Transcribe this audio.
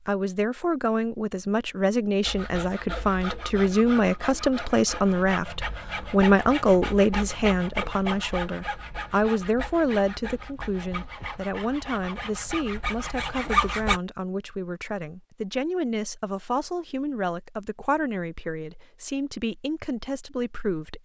I was therefore going with as much resignation as I could find to resume my accustomed place on the raft, when my uncle laid his hand upon my shoulder. I was therefore led to the conclusion that at one time the sea must have covered the ground on which we were treading. The genuineness of a fossil human relic of the Quaternary period seemed to be incontestably proved,